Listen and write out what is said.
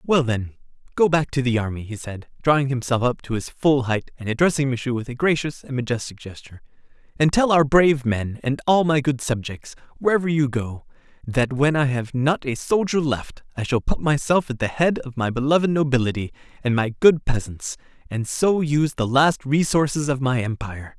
"Well then, go back to the army," he said, drawing himself up to his full height and addressing Michu with a gracious and majestic gesture. "And tell our brave men and all my good subjects, wherever you go, that when I have not a soldier left, I shall put myself at the head of my beloved nobility and my good peasants, and so use the last resources of my empire.